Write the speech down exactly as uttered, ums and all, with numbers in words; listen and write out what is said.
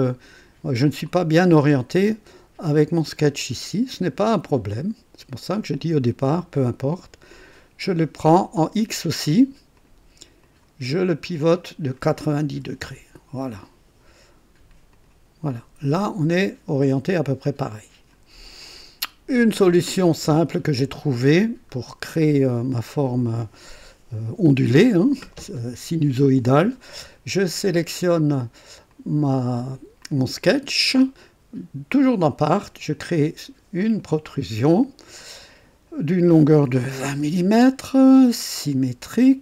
Euh, je ne suis pas bien orienté avec mon sketch ici, ce n'est pas un problème. C'est pour ça que je dis au départ, peu importe. Je le prends en X aussi. Je le pivote de quatre-vingt-dix degrés. Voilà. Voilà. Là, on est orienté à peu près pareil. Une solution simple que j'ai trouvée pour créer euh, ma forme euh, ondulée, hein, sinusoïdale, je sélectionne ma, mon sketch, toujours dans Part, je crée une protrusion d'une longueur de vingt millimètres, symétrique,